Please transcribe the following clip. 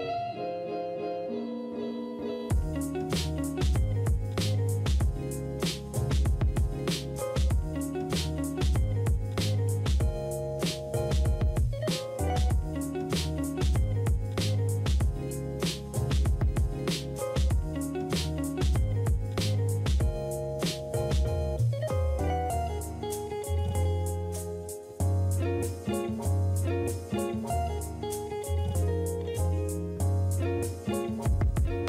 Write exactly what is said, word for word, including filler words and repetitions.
(no speech)